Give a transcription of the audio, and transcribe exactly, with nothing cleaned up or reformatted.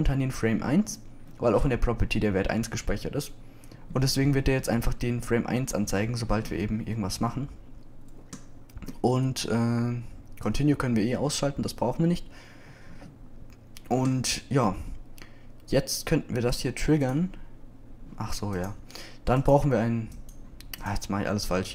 an den Frame eins, weil auch in der Property der Wert eins gespeichert ist. Und deswegen wird der jetzt einfach den Frame eins anzeigen, sobald wir eben irgendwas machen. Und äh, Continue können wir eh ausschalten, das brauchen wir nicht. Und ja, jetzt könnten wir das hier triggern. Ach so, ja. Dann brauchen wir ein... Ah, jetzt mache ich alles falsch.